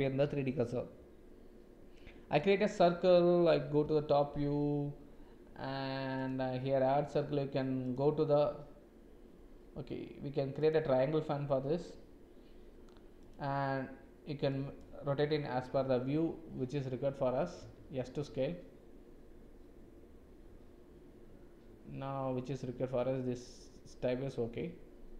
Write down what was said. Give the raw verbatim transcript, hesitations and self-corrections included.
अंदर three D cursor. I create a circle, I go to the top view, and uh, here add circle, you can go to the, okay, we can create a triangle fan for this, and you can rotate it as per the view which is required for us, yes to scale. Now which is required for us, this type is okay.